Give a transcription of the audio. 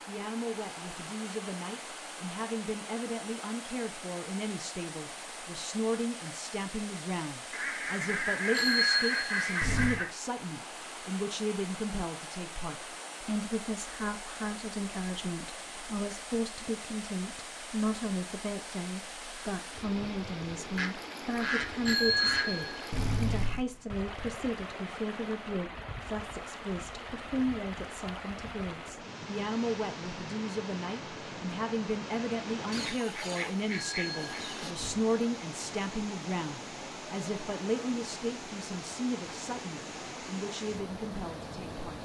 The animal wet with the dews of the night, and having been evidently uncared for in any stable, was snorting and stamping the ground, as if but lately escaped from some scene of excitement in which he had been compelled to take part. And with this half-hearted encouragement, I was forced to be content, not only for that day, but for many days when I could come there to speak, and I hastily proceeded with further rebuke, thus expressed, to formulate itself into words. The animal wet with the dews of the night, and having been evidently uncared for in any stable, was snorting and stamping the ground, as if but lately escaped from some scene of excitement in which he had been compelled to take part.